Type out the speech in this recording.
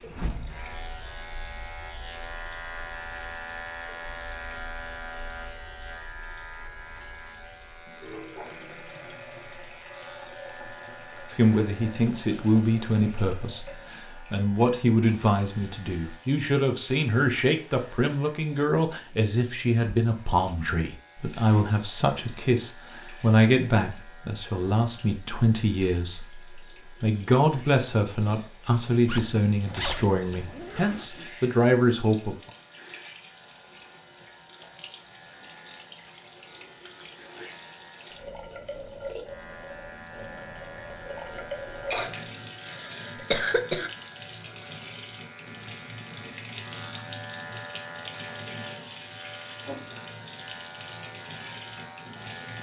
Ask him whether he thinks it will be to any purpose, and what he would advise me to do. You should have seen her shake the prim-looking girl as if she had been a palm-tree. But I will have such a kiss when I get back that shall last me 20 years. May God bless her for not utterly disowning and destroying me. Hence the driver's hope of...